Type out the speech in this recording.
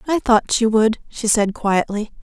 "I thought you would," she said quietly.